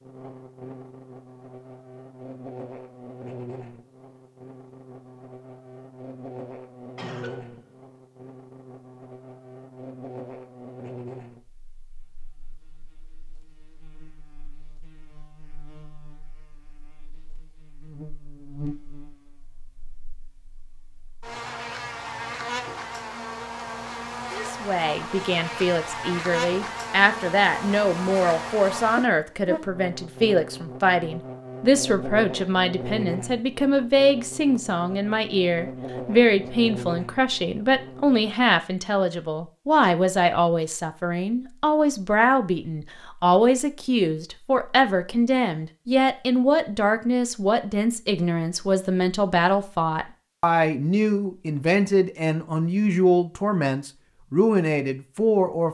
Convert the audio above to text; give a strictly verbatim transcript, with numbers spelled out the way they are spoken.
Way, began Felix eagerly. After that, no moral force on earth could have prevented Felix from fighting. This reproach of my dependence had become a vague sing-song in my ear, very painful and crushing, but only half intelligible. Why was I always suffering, always browbeaten, always accused, forever condemned? Yet in what darkness, what dense ignorance was the mental battle fought? By new, invented, and unusual torments, ruinated four or